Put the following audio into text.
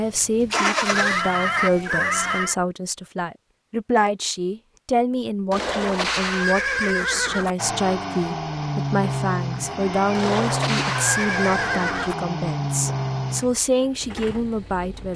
"I have saved thee from that dull wilderness, from Southers to fly." Replied she, "Tell me in what limb and in what place shall I strike thee with my fangs, for thou knowest we exceed not that recompense." So saying, she gave him a bite